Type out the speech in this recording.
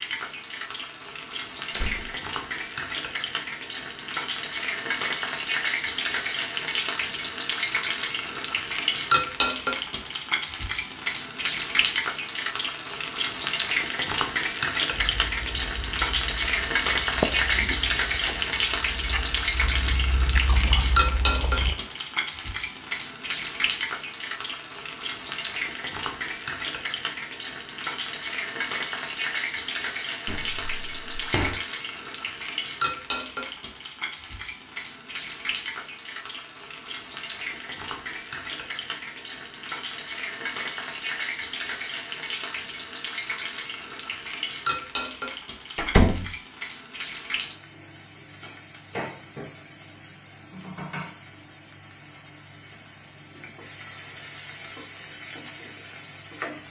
(no speech)